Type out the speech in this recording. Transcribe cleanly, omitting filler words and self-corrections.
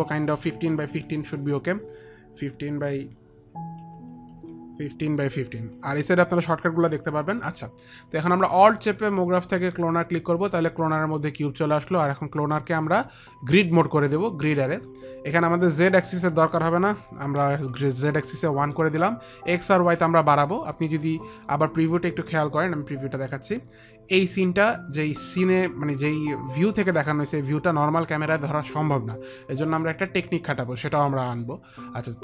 kind of 15 by 15 should be okay. 15 by 15 আর এই সাইডে আপনারা শর্টকাটগুলো দেখতে পারবেন। আচ্ছা, তো এখন আমরা অল্ট চেপে মোগ্রাফ থেকে ক্লোনার ক্লিক করব, তাহলে ক্লোনারের মধ্যে কিউব চলে আসলো। আর এখন ক্লোনারকে আমরা গ্রিড মোড করে দেব, গ্রিড অ্যারে। এখানে আমাদের জেড অ্যাক্সিসের দরকার হবে না, আমরা জেড অ্যাক্সিসে 1 করে দিলাম। এক্স আর ওয়াইতে আমরা বাড়াবো। আপনি যদি আবার প্রিভিউটা একটু খেয়াল করেন, আমি প্রিভিউটা দেখাচ্ছি। এই সিনটা যেই সিনে মানে যেই ভিউ থেকে দেখানো হয়েছে, ভিউটা নর্মাল ক্যামেরায় ধরা সম্ভব না, এই জন্য আমরা একটা টেকনিক খাটাবো, সেটাও আমরা আনবো। আচ্ছা,